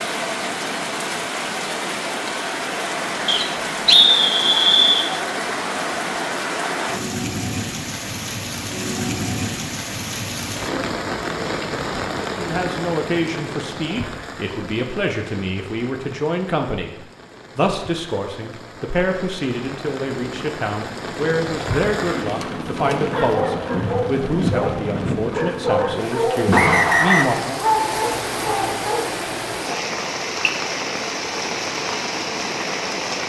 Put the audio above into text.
Has no occasion for speed, it would be a pleasure to me if we were to join company. Thus discoursing, the pair proceeded until they reached a town where it was their good luck to find a Boatswain, with whose help the unfortunate Samson was cured. Meanwhile,